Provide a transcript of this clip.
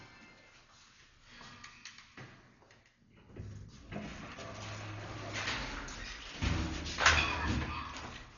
(no speech)